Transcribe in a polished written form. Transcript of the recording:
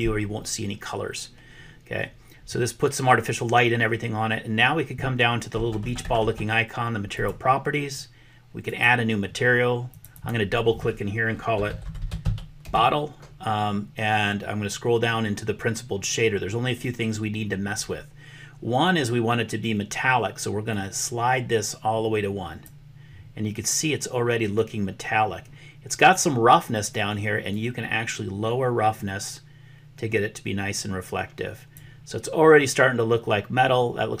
or you won't see any colors. Okay, so this puts some artificial light and everything on it. And now we could come down to the little beach ball looking icon, the material properties. We could add a new material. I'm going to double click in here and call it bottle. And I'm going to scroll down into the principled shader. There's only a few things we need to mess with. One is we want it to be metallic, so we're going to slide this all the way to 1. And you can see it's already looking metallic. It's got some roughness down here, and you can actually lower roughness to get it to be nice and reflective. So it's already starting to look like metal. That looks